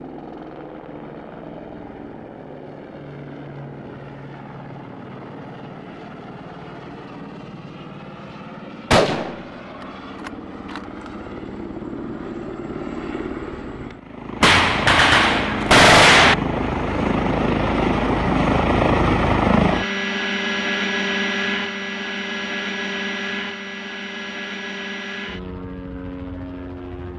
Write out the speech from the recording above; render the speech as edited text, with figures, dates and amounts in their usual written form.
(no speech)